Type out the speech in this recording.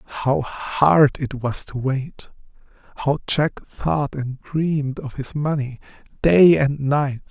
how hard it was to wait, how Jack thought and dreamed of his money day and night,